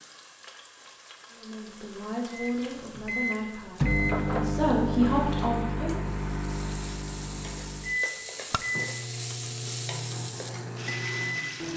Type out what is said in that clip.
He remembered the wise warning of Mother Magpie, and so he hopped on home.